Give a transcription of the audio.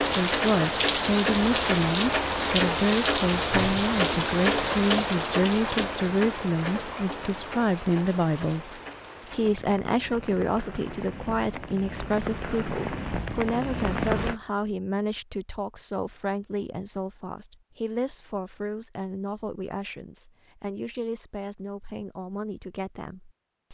It was for the Muslims that a very profile of the great king who journeyed to Jerusalem is described in the Bible. He is an actual curiosity to the quiet, inexpressive people who never can fathom how he managed to talk so frankly and so fast. He lives for thrills and novel reactions, and usually spares no pain or money to get them.